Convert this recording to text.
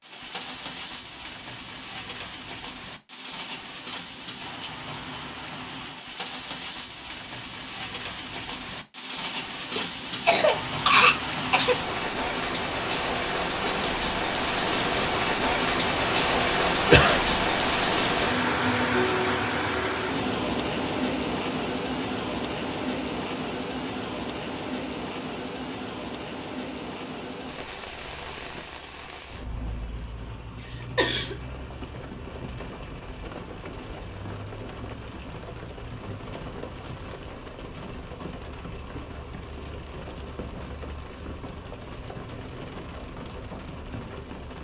(no speech)